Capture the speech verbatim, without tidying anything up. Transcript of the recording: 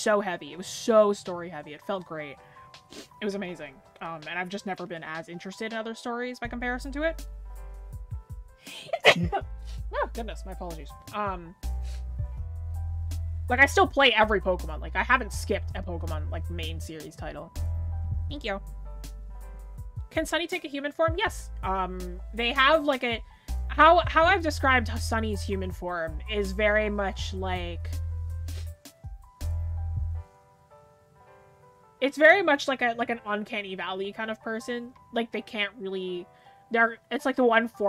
so heavy. It was so story heavy. It felt great. It was amazing. Um, and I've just never been as interested in other stories by comparison to it. Oh, goodness, my apologies. Um, like, I still play every Pokemon. Like, I haven't skipped a Pokemon, like, main series title. Thank you. Can Sunny take a human form? Yes. Um, they have, like, a... How, how I've described Sunny's human form is very much, like... It's very much like a like an uncanny valley kind of person. Like, they can't really... They're, it's like the one form